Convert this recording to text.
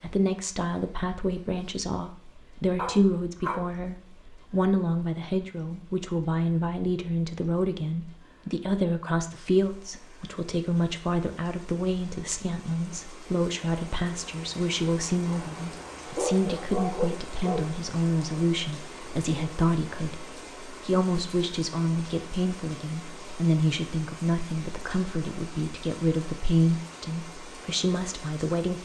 At the next stile the pathway branches off. There are 2 roads before her, one along by the hedgerow, which will by and by lead her into the road again, the other across the fields, which will take her much farther out of the way into the scantlands, low-shrouded pastures, where she will see nobody. It seemed he couldn't quite depend on his own resolution, as he had thought he could. He almost wished his arm would get painful again, and then he should think of nothing but the comfort it would be to get rid of the pain, for she must buy the wedding